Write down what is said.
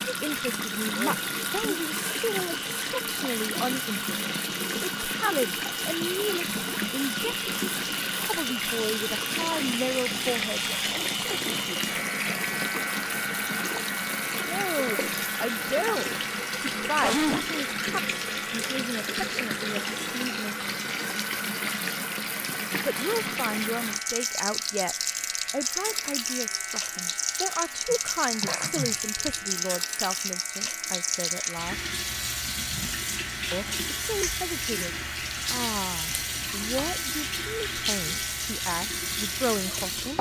interested me much. Then he was still exceptionally uninterested. With pallid, anemic, indefinite, probably boy with a high, narrow forehead and pretty teeth. Oh, Adele! He cried, touching his cups and gazing affectionately at his sleeve. But you'll find your mistake out yet. A bright idea struck him. There are two kinds of silly simplicity, Lord Southminster, I said at last. The king hesitated. What did you think? He asked, with growing caution.